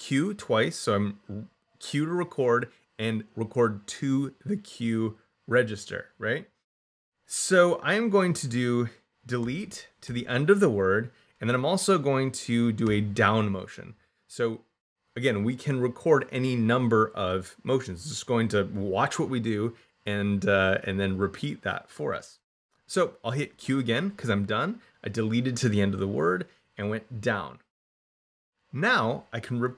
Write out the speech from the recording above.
Q twice. So I'm Q to record and record to the Q register, right? So I'm going to do delete to the end of the word, and then I'm also going to do a down motion. So again, we can record any number of motions. It's just going to watch what we do and then repeat that for us. So I'll hit Q again because I'm done. I deleted to the end of the word and went down. Now I can repeat